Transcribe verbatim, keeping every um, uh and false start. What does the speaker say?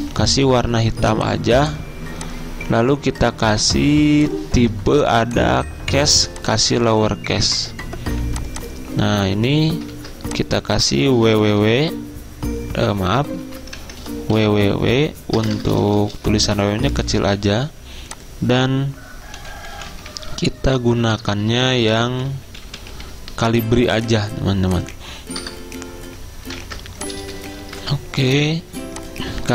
kasih warna hitam aja. Lalu kita kasih tipe ada case, kasih lowercase. Nah ini kita kasih www, eh, maaf www, untuk tulisan W nya kecil aja, dan kita gunakannya yang kalibri aja teman-teman. Oke,